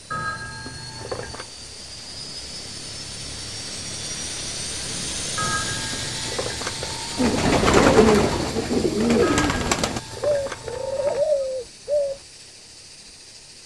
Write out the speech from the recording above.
(no speech)